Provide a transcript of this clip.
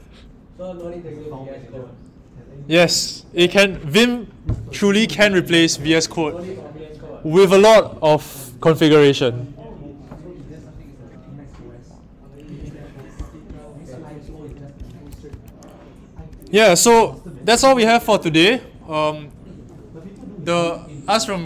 So no need to use VS Code. Yes, it can. Vim truly can replace VS Code with a lot of configuration. Yeah, so that's all we have for today. The Ask from